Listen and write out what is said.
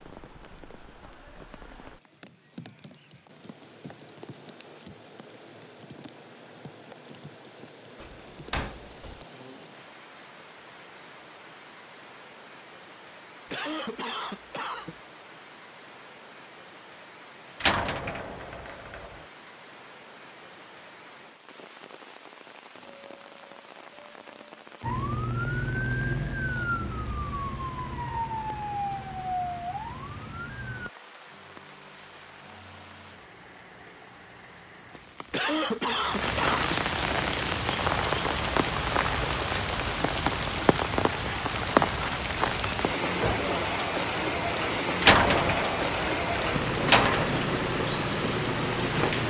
(no speech)